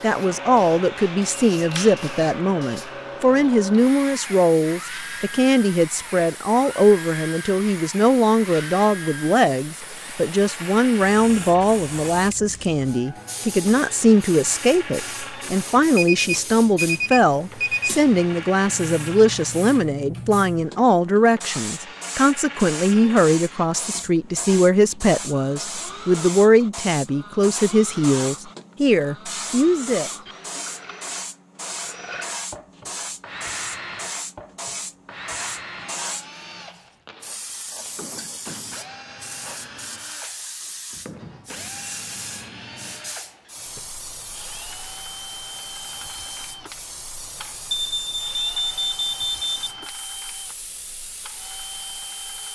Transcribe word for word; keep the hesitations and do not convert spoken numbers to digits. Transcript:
That was all that could be seen of Zip at that moment, for in his numerous rolls, the candy had spread all over him until he was no longer a dog with legs, but just one round ball of molasses candy. He could not seem to escape it, and finally she stumbled and fell, sending the glasses of delicious lemonade flying in all directions. Consequently, he hurried across the street to see where his pet was, with the worried Tabby close at his heels. "Here, you Zip."